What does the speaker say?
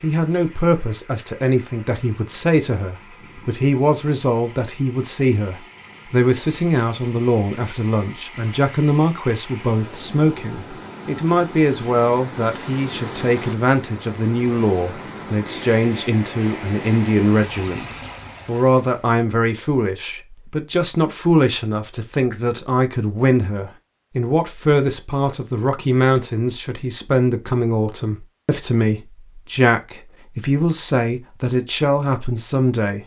He had no purpose as to anything that he would say to her, but he was resolved that he would see her. They were sitting out on the lawn after lunch, and Jack and the Marquis were both smoking. It might be as well that he should take advantage of the new law and exchange into an Indian regiment. Or rather, I am very foolish, but just not foolish enough to think that I could win her. In what furthest part of the Rocky Mountains should he spend the coming autumn? Left to me, Jack, if you will say that it shall happen some day,